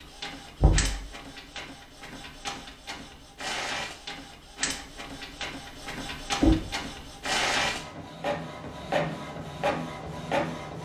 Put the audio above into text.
(no speech)